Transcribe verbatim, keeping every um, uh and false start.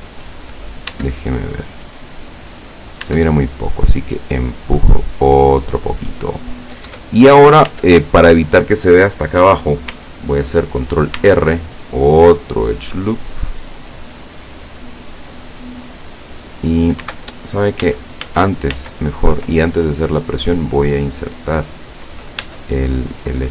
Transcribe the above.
Déjeme ver. Se mira muy poco, así que empujo otro poquito. Y ahora, eh, para evitar que se vea hasta acá abajo, voy a hacer control R, otro edge loop. Y sabe que antes, mejor, y antes de hacer la presión, voy a insertar el, el